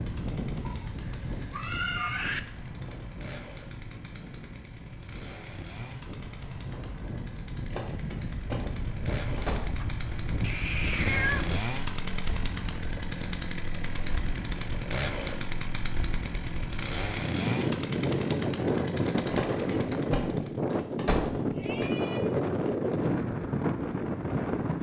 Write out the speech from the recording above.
(no speech)